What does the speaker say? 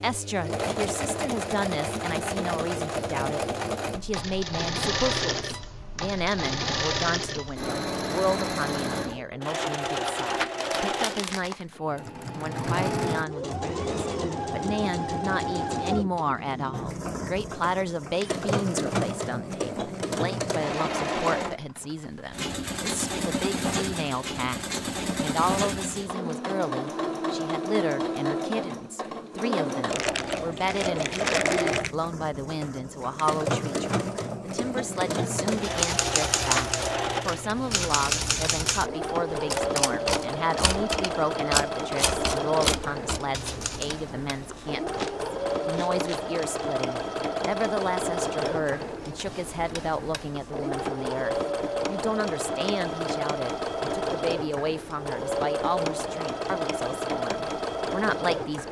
Esther, your sister has done this, and I see no reason to doubt it. And she has made man superfluous. Van Emmon will gone to the window, whirled upon the engineer, and motioned him to the side. Picked up his knife and fork, and went quietly on with his breakfast. But Nan could not eat any more at all. Great platters of baked beans were placed on the table, flanked by lumps of pork that had seasoned them. This was a big female cat, and although the season was early, she had litter and her kittens. 3 of them were bedded in a heap of leaves blown by the wind into a hollow tree trunk. The timber sledges soon began to drift back, for some of the logs had been cut before the big storm, and had only to be broken out of the drifts and rolled upon the sleds with the aid of the men's camp. The noise was ear-splitting. Nevertheless, Esther heard, and shook his head without looking at the woman from the earth. "You don't understand," he shouted, and took the baby away from her despite all her strength, hardly so sworn. "We're not like these